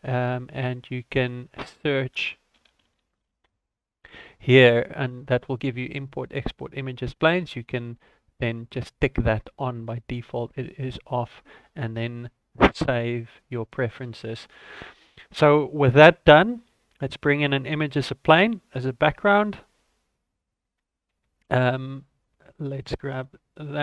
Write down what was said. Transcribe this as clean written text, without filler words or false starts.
and you can search here, and that will give you import export images planes. You can then just tick that on. By default it is off, and then save your preferences. So with that done, let's bring in an image as a plane as a background. Let's grab that.